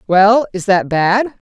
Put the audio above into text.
Well, is that bad?